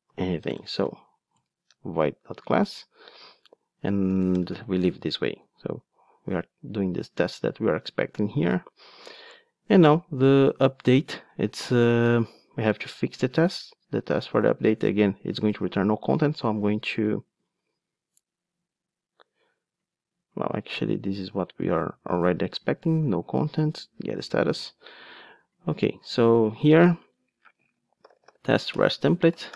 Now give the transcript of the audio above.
anything. So void.class, and we leave it this way. So we are doing this test that we are expecting here. And now the update, it's we have to fix the test. The test for the update, again, it's going to return no content. So I'm going to, well, actually this is what we are already expecting, no content, get status. Okay, so here test REST template,